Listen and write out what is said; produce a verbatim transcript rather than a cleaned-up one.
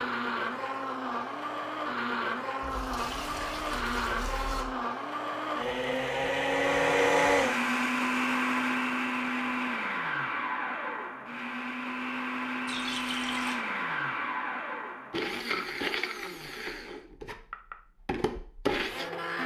(no speech)